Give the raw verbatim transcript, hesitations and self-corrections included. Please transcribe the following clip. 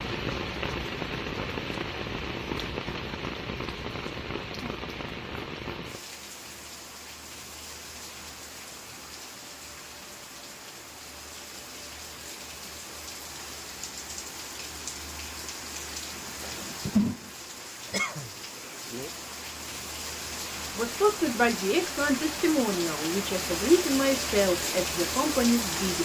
was posted by the excellent testimonial which has agreed in myself as the company's biggest